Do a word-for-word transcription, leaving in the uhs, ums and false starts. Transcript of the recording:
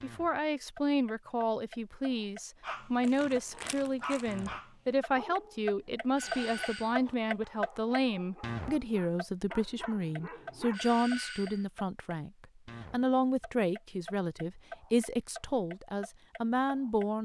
Before I explain, recall, if you please, my notice clearly given, that if I helped you, it must be as the blind man would help the lame. Good heroes of the British Marine, Sir John stood in the front rank, and along with Drake, his relative, is extolled as a man born